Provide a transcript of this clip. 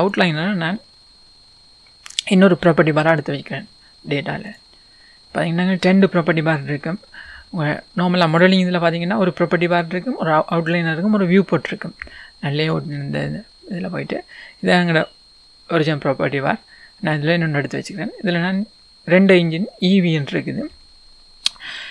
அவுட்லைனில் நான் இன்னொரு ப்ராப்பர்ட்டி பாராக எடுத்து வைக்கிறேன் டேட்டாவில். பார்த்திங்கன்னா 2 ப்ராப்பர்ட்டி பார் இருக்கும். நார்மலாக மாடலிங் இதில் பார்த்திங்கன்னா ஒரு ப்ராப்பர்ட்டி பார் இருக்கும், ஒரு அவுட்லைனர் இருக்கும், ஒரு வியூ போர்ட் இருக்கும். நல்ல இந்த இதில் போய்ட்டு இதை எங்களோட ஒரிஜினல் ப்ராப்பர்ட்டி பார் நான் இதில் இன்னொன்று எடுத்து வச்சுக்கிறேன். இதில் நான் 2 இன்ஜின் EVன்னு இருக்குது.